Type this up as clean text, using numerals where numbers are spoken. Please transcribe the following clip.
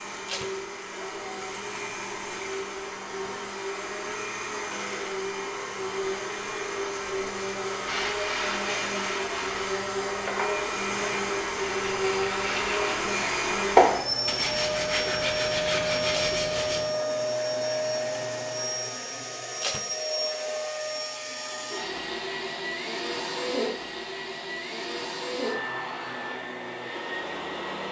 (no speech)